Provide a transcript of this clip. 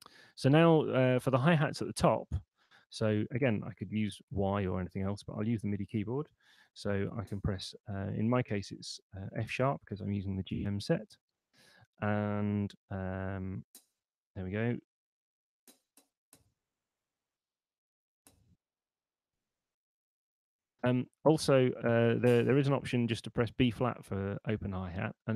So now for the hi-hats at the top, so again, I could use Y or anything else, but I'll use the MIDI keyboard. So I can press, in my case, it's F# because I'm using the GM set. And there we go. Also, there is an option just to press B flat for open hi-hat.